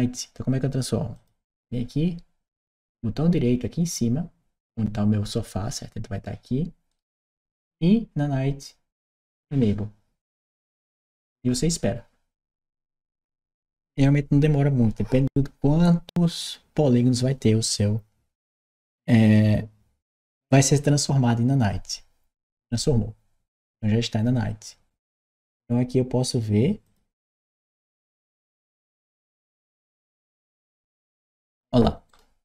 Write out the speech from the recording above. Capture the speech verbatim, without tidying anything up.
Então, como é que eu transformo? Vem aqui, botão direito aqui em cima, onde está o meu sofá, certo? Então vai estar aqui. E na Night Enable. E você espera. Realmente não demora muito, depende de quantos polígonos vai ter o seu. É, vai ser transformado em Nanite. Transformou. Então já está em Nanite. Então aqui eu posso ver. Olha lá.